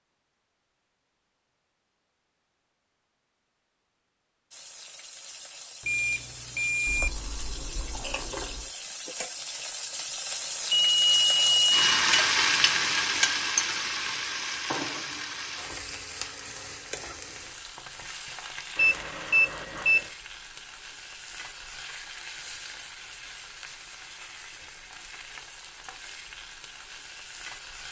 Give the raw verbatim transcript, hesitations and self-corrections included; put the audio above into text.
(no speech)